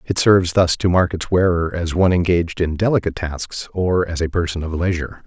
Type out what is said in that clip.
It serves thus to mark its wearer as one engaged in delicate tasks or as a person of leisure.